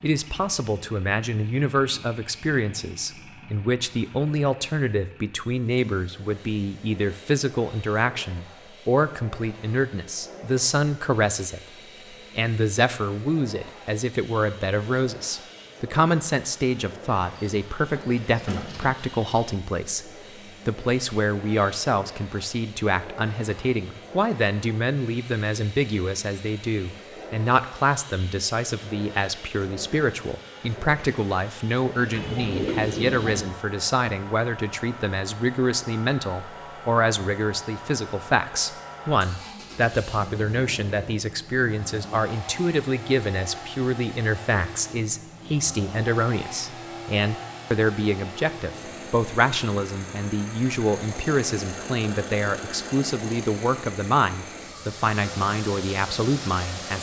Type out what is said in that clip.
It is possible to imagine a universe of experiences in which the only alternative between neighbors would be either physical interaction or complete inertness. The sun caresses it, and the zephyr woos it as if it were a bed of roses. The common-sense stage of thought is a perfectly definite, practical halting place, the place where we ourselves can proceed to act unhesitatingly. Why then do men leave them as ambiguous as they do, and not class them decisively as purely spiritual? In practical life, no urgent need has yet arisen for deciding whether to treat them as rigorously mental or as rigorously physical facts. 1. That the popular notion that these experiences are intuitively given as purely inner facts is hasty and erroneous, and, for their being objective, both rationalism and the usual empiricism claim that they are exclusively the work of the mind, the finite mind or the absolute mind, as